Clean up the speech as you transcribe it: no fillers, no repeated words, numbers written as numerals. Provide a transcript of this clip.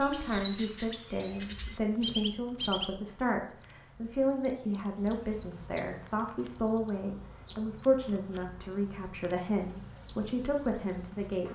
Sometimes he stood staring, then he came to himself with a start, and feeling that he had no business there, softly stole away and was fortunate enough to recapture the hen, which he took with him to the gate.